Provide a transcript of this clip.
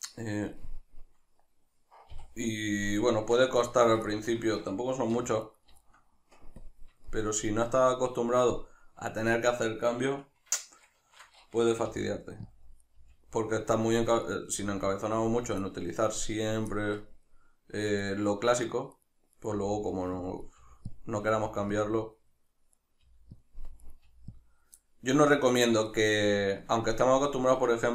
Y bueno, puede costar al principio, tampoco son muchos, pero si no estás acostumbrado a tener que hacer cambios, puede fastidiarte. Porque estás muy si nos encabezonamos mucho en utilizar siempre lo clásico, pues luego como no queramos cambiarlo. Yo no recomiendo que, aunque estemos acostumbrados, por ejemplo,